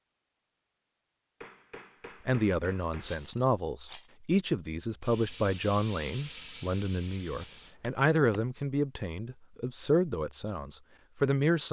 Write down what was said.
and the other nonsense novels. Each of these is published by John Lane, London and New York, and either of them can be obtained, absurd though it sounds, for the mere